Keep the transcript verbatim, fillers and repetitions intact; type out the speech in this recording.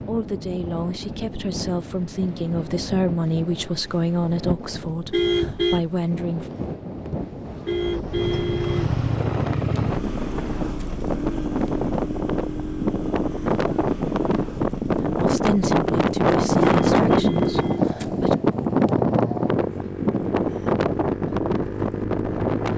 All the day long she kept herself from thinking of the ceremony which was going on at Oxford by wandering ostensibly to receive instructions, but